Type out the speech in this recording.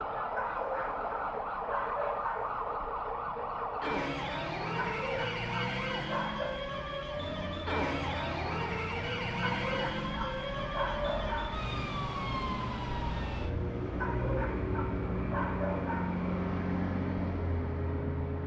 (no speech)